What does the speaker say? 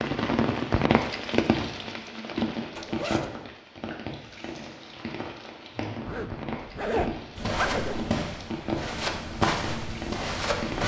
(no speech)